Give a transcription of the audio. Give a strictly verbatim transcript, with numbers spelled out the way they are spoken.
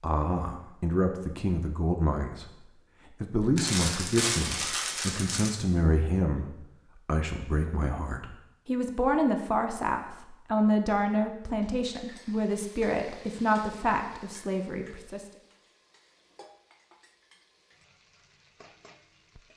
Ah, interrupted the king of the gold mines, if Bellissimo forgives me and consents to marry him, I shall break my heart. He was born in the far south, on the Darner plantation, where the spirit, if not the fact, of slavery persisted.